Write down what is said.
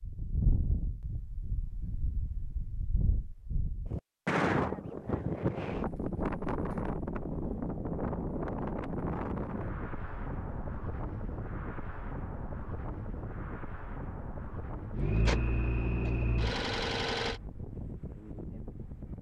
(no speech)